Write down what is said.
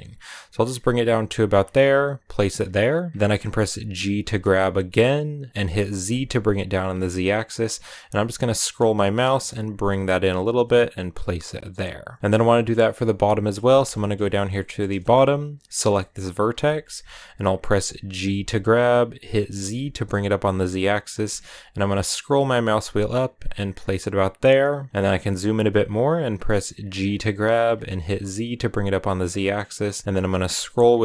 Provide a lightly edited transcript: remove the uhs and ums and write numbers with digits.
So I'll just bring it down to about there, place it there. Then I can press G to grab again and hit Z to bring it down on the Z axis. And I'm just going to scroll my mouse and bring that in a little bit and place it there. And then I want to do that for the bottom as well. So I'm going to go down here to the bottom, select this vertex, and I'll press G to grab, hit Z to bring it up on the Z axis. And I'm going to scroll my mouse wheel up and place it about there. And then I can zoom in a bit more and press G to grab and hit Z to bring it up on the Z axis. And then I'm going to scroll